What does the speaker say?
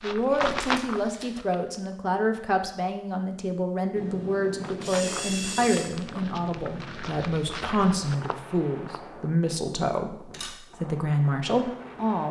The roar of 20 lusty throats and the clatter of cups banging on the table rendered the words of the chorus entirely inaudible. "That most consummate of fools, the mistletoe," said the Grand Marshal. All